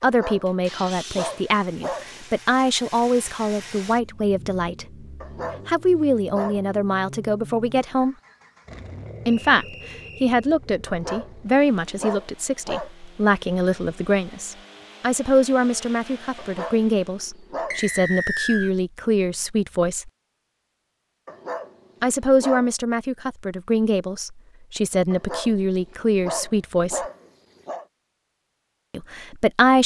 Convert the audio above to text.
Other people may call that place the Avenue, but I shall always call it the White Way of Delight. Have we really only another mile to go before we get home? In fact, he had looked at 20, very much as he looked at 60, lacking a little of the grayness. "I suppose you are Mr. Matthew Cuthbert of Green Gables?" she said in a peculiarly clear, sweet voice. "I suppose you are Mr. Matthew Cuthbert of Green Gables?" she said in a peculiarly clear, sweet voice. "But I